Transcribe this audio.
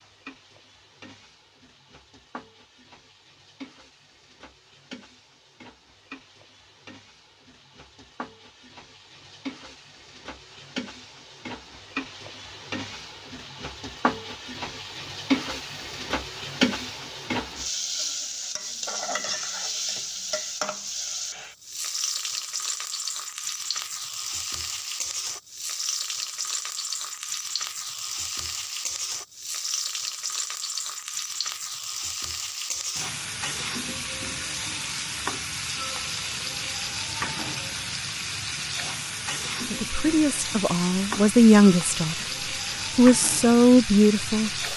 The prettiest of all was the youngest daughter, who was so beautiful